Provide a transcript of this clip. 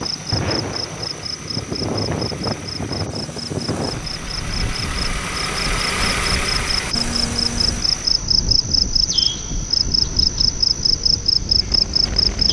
(no speech)